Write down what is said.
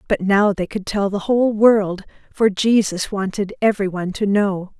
But now they could tell the whole world, for Jesus wanted everyone to know.